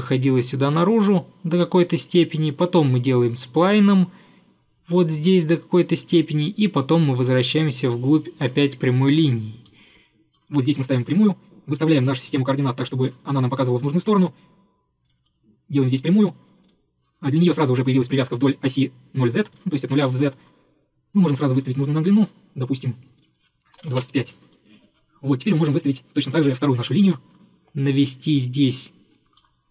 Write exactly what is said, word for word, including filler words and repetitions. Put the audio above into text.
выходила сюда наружу до какой-то степени, потом мы делаем сплайном вот здесь до какой-то степени, и потом мы возвращаемся вглубь опять прямой линией. Вот здесь мы ставим прямую, выставляем нашу систему координат так, чтобы она нам показывала в нужную сторону. Делаем здесь прямую. А для нее сразу уже появилась привязка вдоль оси ноль зет, то есть от нуля в z. Мы можем сразу выставить нужную нам длину, допустим, двадцать пять. Вот, теперь мы можем выставить точно так же вторую нашу линию. Навести здесь